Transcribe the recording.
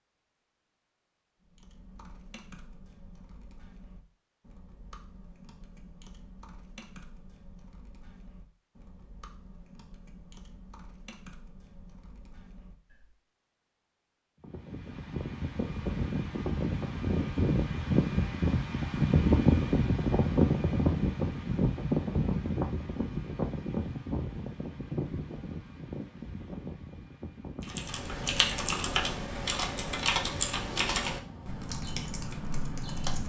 (no speech)